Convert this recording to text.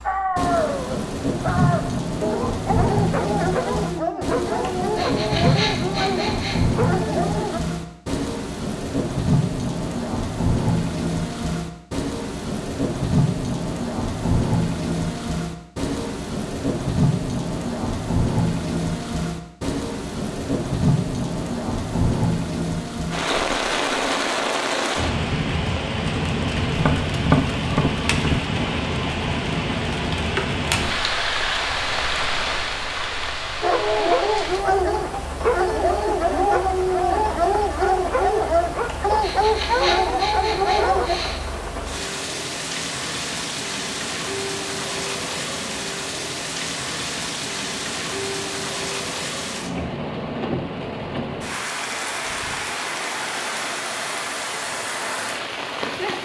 (no speech)